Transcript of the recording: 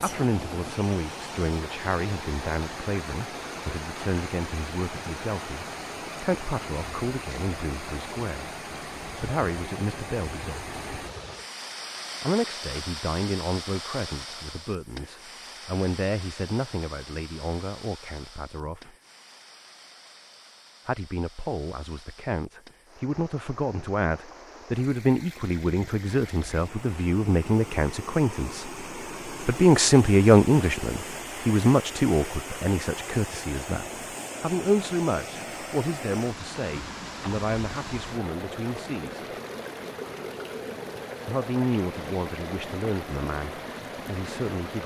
After an interval of some weeks, during which Harry had been down at Clavering and had returned again to his work at New Delphi, Count Pateroff called again in Bloomsbury Square, but Harry was at Mr. Belby's office. On the next day he dined in Onslow Crescent with the Burtons, and when there he said nothing about Lady Ongar or Count Pateroff. Had he been a Pole, as was the Count, he would not have forgotten to add that he would have been equally willing to exert himself with the view of making the Count's acquaintance. But being simply a young Englishman, he was much too awkward for any such courtesy as that. Having owned so much, what is there more to say than that I am the happiest woman between the seas? I hardly knew what it was that he wished to learn from the man, and he certainly did